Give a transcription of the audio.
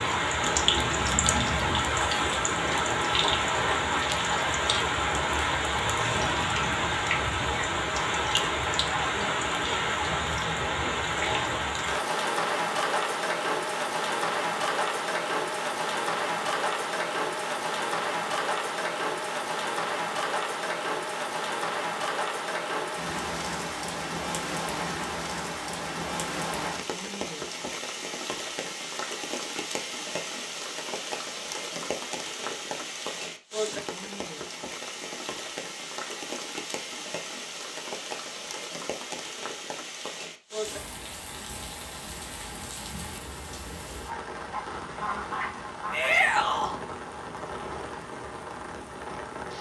(no speech)